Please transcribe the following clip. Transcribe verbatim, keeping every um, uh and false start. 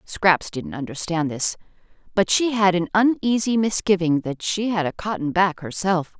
Scraps didn't understand this, but she had an uneasy misgiving that she had a cotton back herself.